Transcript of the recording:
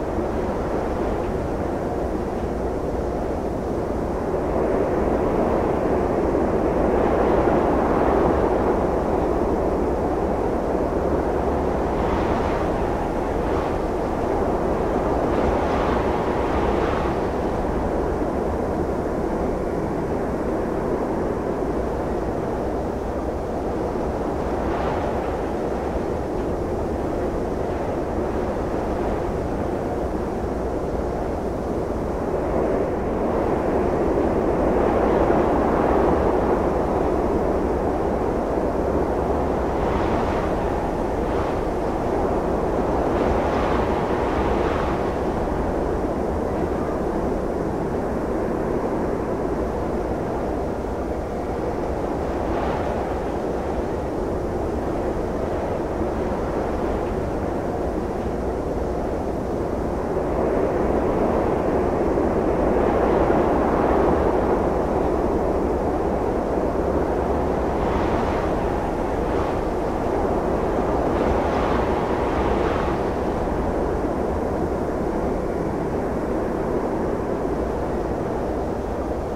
(no speech)